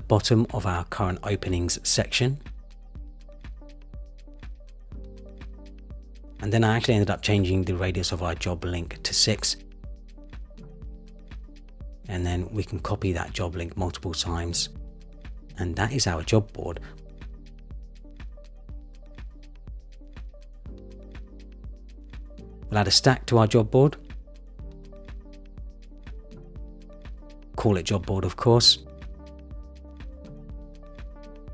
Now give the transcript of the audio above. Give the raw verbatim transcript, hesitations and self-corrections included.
bottom of our current openings section. And then I actually ended up changing the radius of our job link to six. And then we can copy that job link multiple times. And that is our job board. We'll add a stack to our job board. Call it job board, of course.